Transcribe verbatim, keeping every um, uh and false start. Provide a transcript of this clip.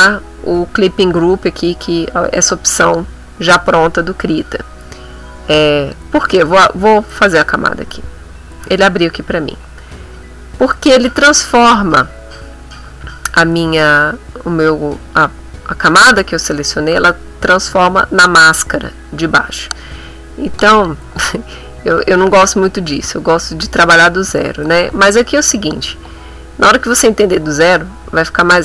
o Clipping Group aqui, que essa opção já pronta do Krita. É, por quê? Vou, vou fazer a camada aqui. Ele abriu aqui para mim. Porque ele transforma a minha, o meu, a, a camada que eu selecionei, ela transforma na máscara de baixo. Então, eu, eu não gosto muito disso, eu gosto de trabalhar do zero, né? Mas aqui é o seguinte, na hora que você entender do zero, vai ficar mais